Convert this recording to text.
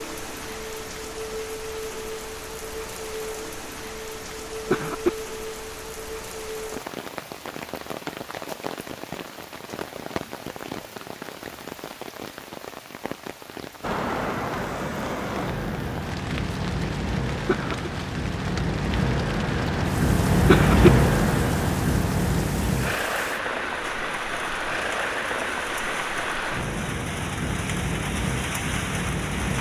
(no speech)